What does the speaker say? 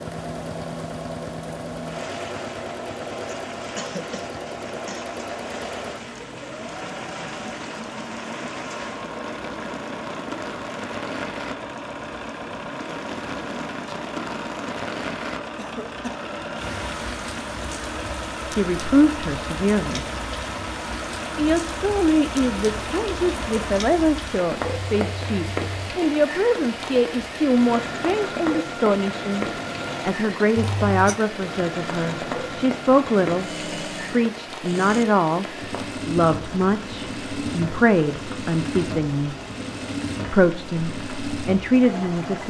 He reproved her severely. "Your story is the strangest we have ever heard," said she, "and your presence here is still more strange and astonishing." As her greatest biographer says of her, she spoke little, preached not at all, loved much, and prayed unceasingly, approached him, and treated him with a